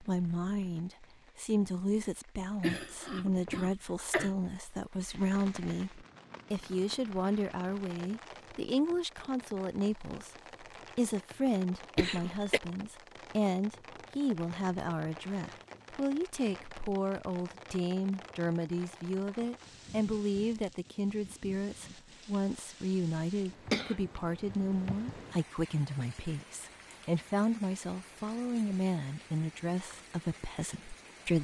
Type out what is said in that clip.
My mind seemed to lose its balance in the dreadful stillness that was round me. If you should wander our way, the English consul at Naples is a friend of my husband's, and he will have our address. Will you take poor old Dame Dermody's view of it, and believe that the kindred spirits, once reunited, could be parted no more? I quickened my pace, and found myself following a man in the dress of a peasant.